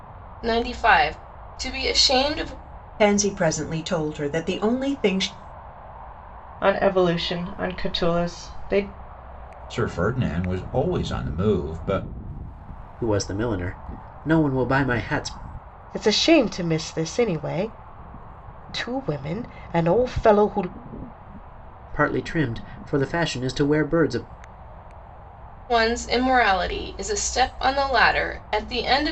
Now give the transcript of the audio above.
95. To be ashamed of... Pansy presently told her that the only thing on evolution, on Catullus, they... Sir Ferdinand was always on the move, but... Who was the milliner? No one will buy my hats. It's a shame to miss this anyway. 2 women, an old fellow who... Partly trimmed, for the fashion is to wear birds of... One's immorality is a step on the ladder at the end of